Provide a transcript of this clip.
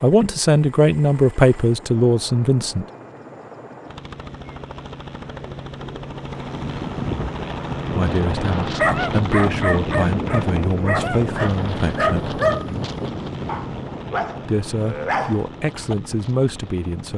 I want to send a great number of papers to Lord St. Vincent. My dearest Emma, and be assured I am ever your most faithful and affectionate. Dear Sir, your Excellency's most obedient servant.